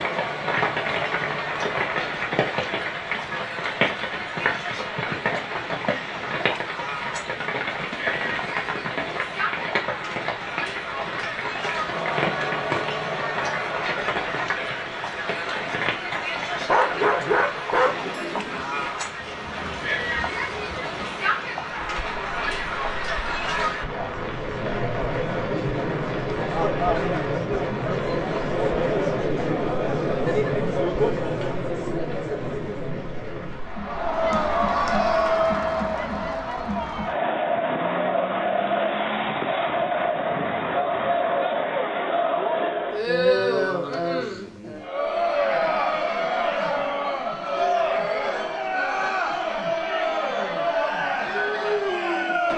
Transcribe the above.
(no speech)